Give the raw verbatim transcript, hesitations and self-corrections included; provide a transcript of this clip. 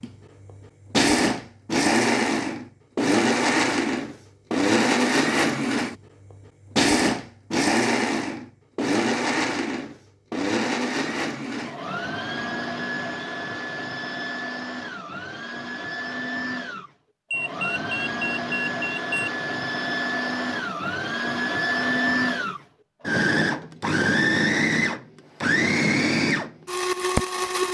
(no speech)